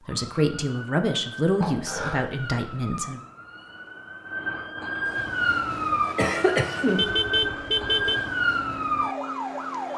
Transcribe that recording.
There's a great deal of rubbish of little use about indictments and...